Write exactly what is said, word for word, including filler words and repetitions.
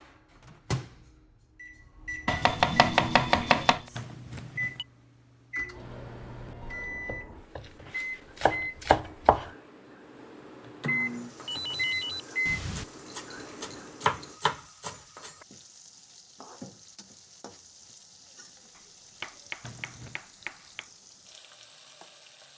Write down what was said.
(no speech)